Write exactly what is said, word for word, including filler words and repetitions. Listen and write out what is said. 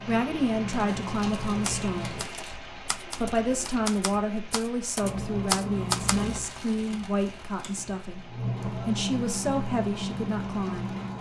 Raggedy Ann tried to climb upon the stone, but by this time the water had thoroughly soaked through Raggedy Ann's nice, clean, white cotton stuffing, and she was so heavy she could not climb.